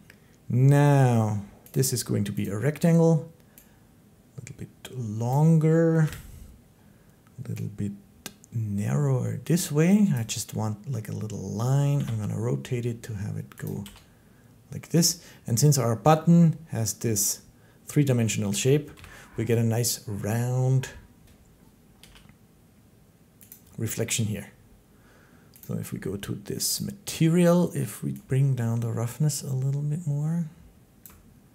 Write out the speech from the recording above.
Now, this is going to be a rectangle, a little bit longer, a little bit narrower this way. I just want like a little line. I'm going to rotate it to have it go like this. And since our button has this three-dimensional shape, we get a nice round reflection here. So if we go to this material, if we bring down the roughness a little bit more,